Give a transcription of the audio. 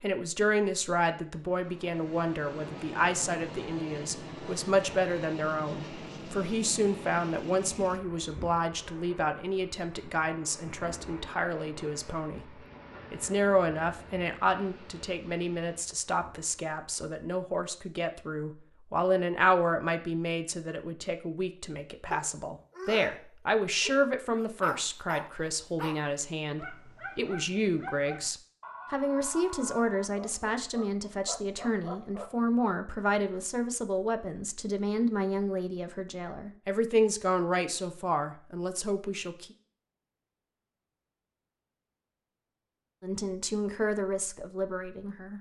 and it was during this ride that the boy began to wonder whether the eyesight of the Indians was much better than their own, for he soon found that once more he was obliged to leave out any attempt at guidance and trust entirely to his pony. It's narrow enough, and it oughtn't to take many minutes to stop this gap so that no horse could get through, while in an hour it might be made so that it would take a week to make it passable. There! I was sure of it from the first, cried Chris, holding out his hand. It was you, Griggs. Having received his orders, I dispatched a man to fetch the attorney, and 4 more, provided with serviceable weapons, to demand my young lady of her jailer. Everything's gone right so far, and let's hope we shall keep to incur the risk of liberating her.